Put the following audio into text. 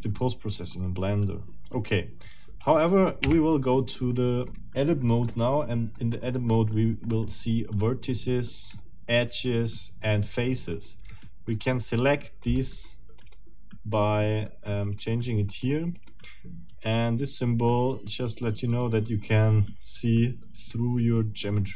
the post-processing in Blender. Okay, however, we will go to the edit mode now, and in the edit mode we will see vertices, edges and faces. We can select these by changing it here, and this symbol just let you know that you can see through your geometry.